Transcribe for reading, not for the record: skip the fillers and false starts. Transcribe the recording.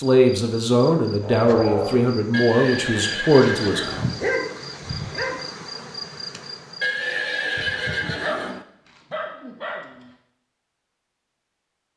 slaves of his own and a dowry of 300 more, which was poured into his cup.